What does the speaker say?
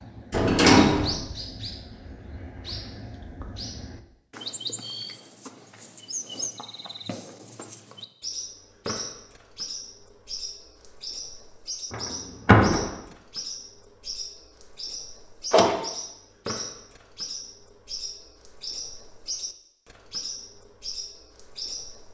(no speech)